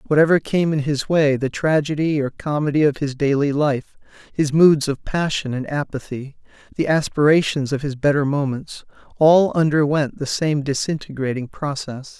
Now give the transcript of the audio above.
Whatever came in his way, the tragedy or comedy of his daily life, his moods of passion and apathy, the aspirations of his better moments, all underwent the same disintegrating process.